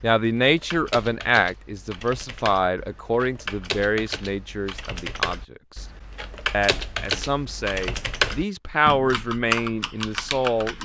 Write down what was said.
Now, the nature of an act is diversified according to the various natures of the objects. That, as some say, these powers remain in the soul